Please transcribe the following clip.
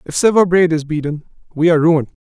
If Silver Braid is beaten, we are ruined.